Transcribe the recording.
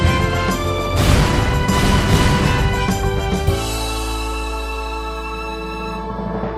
(no speech)